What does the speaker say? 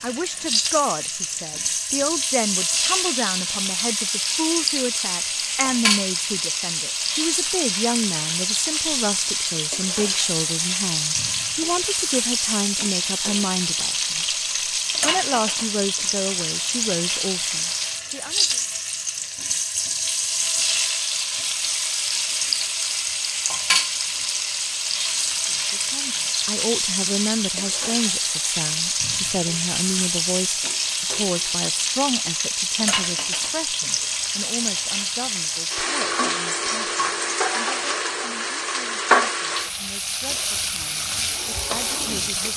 I wish to God, he said, the old den would tumble down upon the heads of the fools who attack and the knaves who defend it. He was a big young man with a simple rustic face and big shoulders and hands. He wanted to give her time to make up her mind about him. When at last he rose to go away, she rose also. I ought to have remembered how strange it would sound, she said in her amenable voice, caused by a strong effort to temper with discretion an almost ungovernable panic in his passion, and resulted in an equally to make dreadful sounds which agitated his